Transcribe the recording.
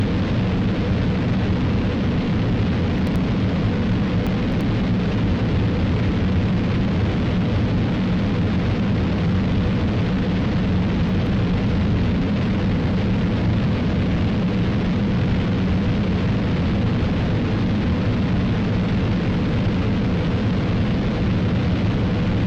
(no speech)